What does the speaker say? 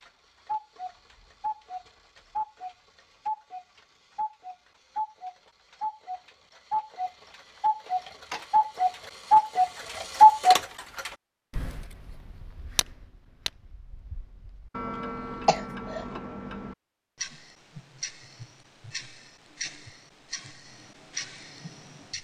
(no speech)